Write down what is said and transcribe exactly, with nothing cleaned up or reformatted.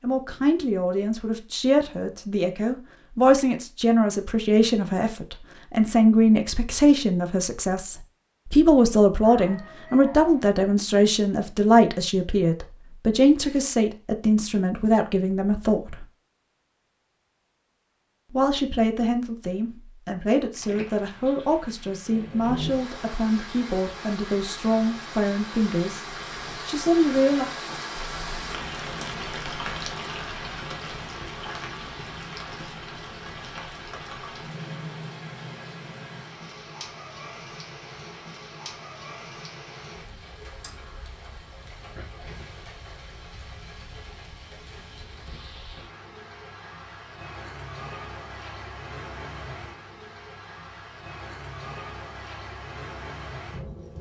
A more kindly audience would have cheered her to the echo, voicing its generous appreciation of her effort, and sanguine expectation of her success. People were still applauding, and redoubled their demonstration of delight as she appeared, but Jane took her seat at the instrument without giving them a thought. While she played the Handel theme, and played it so that a whole orchestra seemed marshalled upon the keyboard under those strong, firm fingers, she suddenly realized